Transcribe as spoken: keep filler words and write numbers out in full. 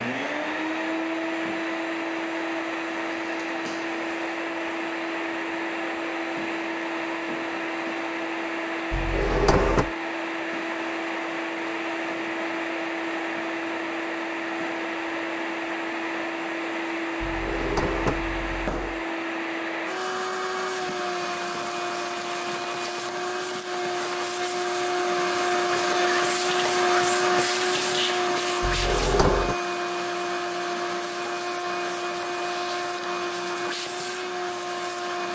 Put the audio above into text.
(no speech)